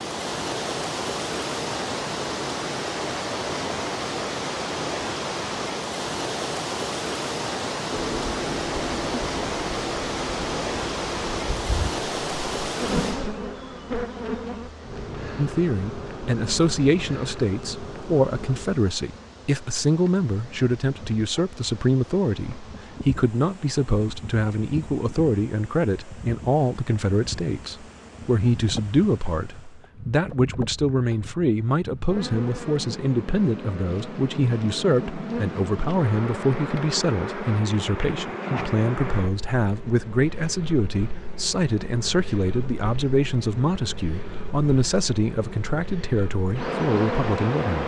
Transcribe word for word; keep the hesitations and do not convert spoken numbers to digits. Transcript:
In theory, an association of states, or a confederacy, if a single member should attempt to usurp the supreme authority, he could not be supposed to have an equal authority and credit in all the confederate states. Were he to subdue a part, that which would still remain free might oppose him with forces independent of those which he had usurped, and overpower him before he could be settled in his usurpation. The plan proposed have, with great assiduity, cited and circulated the observations of Montesquieu on the necessity of a contracted territory for a republican government.